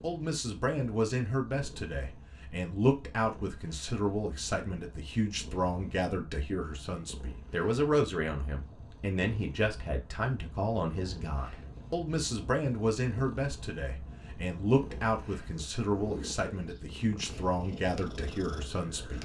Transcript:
Old Mrs. Brand was in her best today, and looked out with considerable excitement at the huge throng gathered to hear her son speak. There was a rosary on him, and then he just had time to call on his God. Old Mrs. Brand was in her best today, and looked out with considerable excitement at the huge throng gathered to hear her son speak.